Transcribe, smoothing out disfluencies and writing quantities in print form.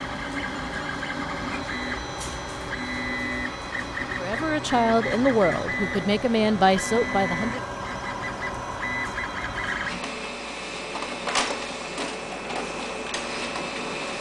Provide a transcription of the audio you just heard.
Forever a child in the world who could make a man buy soap by the hundred.